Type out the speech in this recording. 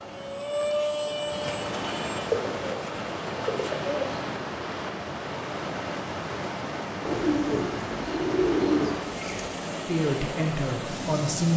Fear to enter on a scene